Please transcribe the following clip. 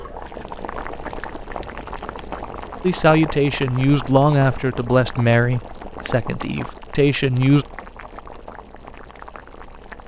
The salutation used long after to bless Mary, second Eve. Salutation used